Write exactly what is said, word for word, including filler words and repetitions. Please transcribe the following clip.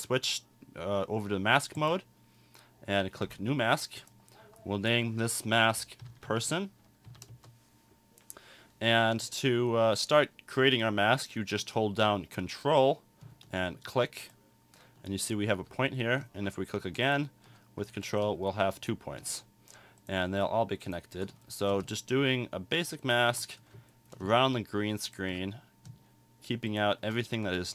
switch uh, over to the mask mode and click new mask. We'll name this mask person. And to uh, start creating our mask, you just hold down Control and click. And you see we have a point here. And if we click again with Control, we'll have two points. And they'll all be connected. So just doing a basic mask around the green screen, keeping out everything that is